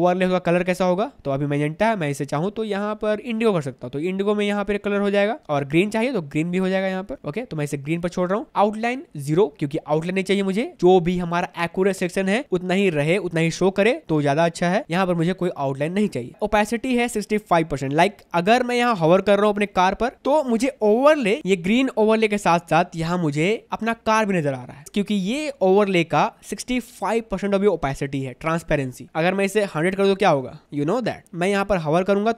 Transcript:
Overlay का colour कैसा होगा, तो अभी मैजेंटा है, मैं इसे चाहूँ तो यहाँ पर इंडिगो कर सकता हूँ, तो इंडिगो में यहाँ पर कलर हो जाएगा, और ग्रीन चाहिए तो ग्रीन भी हो जाएगा यहाँ पर। ओके, तो मैं इसे ग्रीन पर छोड़ रहा हूँ। आउटलाइन 0, क्योंकि आउटलाइन नहीं चाहिए मुझे, जो भी हमारा एक्यूरेट सेक्शन है उतना ही रहे, उतना ही शो करे तो ज्यादा अच्छा है। यहाँ पर मुझे कोई आउटलाइन नहीं चाहिए। ओपेसिटी है 65%। लाइक अगर मैं यहाँ हॉवर कर रहा हूँ अपने कार पर तो मुझे ओवरले, ये ग्रीन ओवरले के साथ साथ यहाँ मुझे अपना कार भी नजर आ रहा है, क्योंकि ये ओवरले का 65% ऑफ ओपेसिटी है, ट्रांसपेरेंसी। अगर मैं इसे 100 कर दूं क्या होगा, यू नो दैट। मैं यहाँ पर हवर करूंगा